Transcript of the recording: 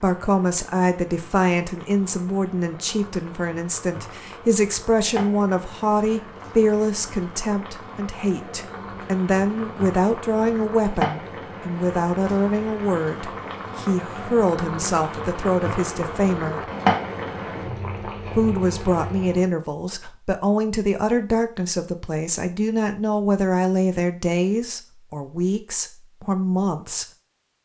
Barcomas eyed the defiant and insubordinate chieftain for an instant, his expression one of haughty, fearless contempt and hate, and then, without drawing a weapon, and without uttering a word, he hurled himself at the throat of his defamer. Food was brought me at intervals, but owing to the utter darkness of the place, I do not know whether I lay there days, or weeks, or months.